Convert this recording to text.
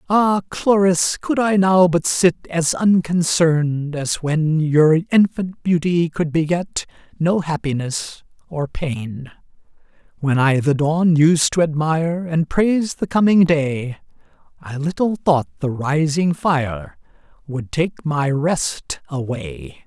Ah, Chloris, could I now but sit as unconcerned as when your infant beauty could beget no happiness or pain. When I the dawn used to admire and praise the coming day, I little thought the rising fire would take my rest away.